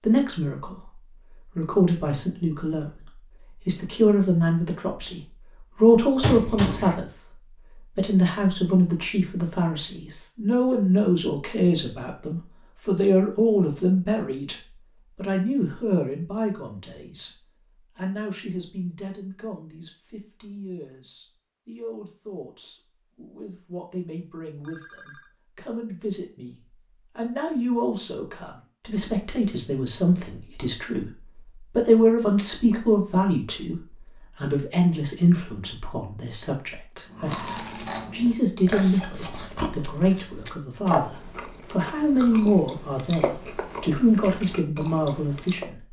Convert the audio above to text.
The next miracle, recorded by St. Luke alone, is the cure of the man with the dropsy, wrought also upon the Sabbath, but in the house of one of the chief of the Pharisees. "No one knows or cares about them, for they are all of them buried. But I knew her in bygone days, and now she has been dead and gone these 50 years. The old thoughts, with what they may bring with them, come and visit me, and now you also come." To the spectators they were something, it is true, but they were of unspeakable value to, and of endless influence upon, their subject. First, Jesus did in little the great work of the Father, for how many more are they to whom God has given the marvel of vision?